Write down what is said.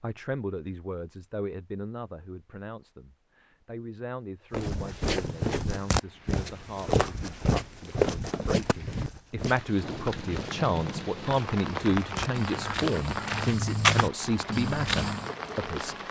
I trembled at these words as though it had been another who had pronounced them. They resounded through all my being as resounds the string of the harp that has been plucked to the point of breaking. If matter is the property of chance, what harm can it do to change its form, since it cannot cease to be matter?